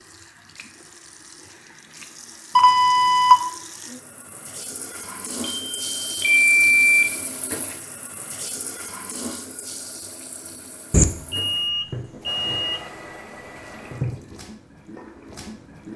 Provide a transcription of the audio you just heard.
(no speech)